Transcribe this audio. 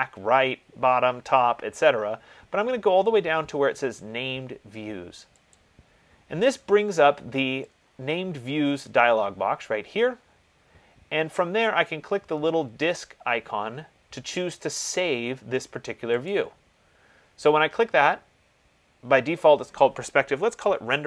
back, right, bottom, top, etc. But I'm going to go all the way down to where it says Named Views. And this brings up the Named Views dialog box right here. And from there, I can click the little disk icon to choose to save this particular view. So when I click that, by default, it's called Perspective. Let's call it Render